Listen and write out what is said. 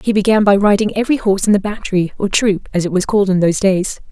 He began by riding every horse in the battery, or troop as it was called in those days.